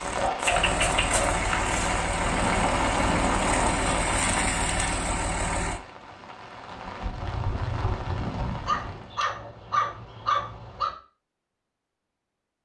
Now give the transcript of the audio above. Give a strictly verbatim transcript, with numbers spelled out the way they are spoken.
(no speech)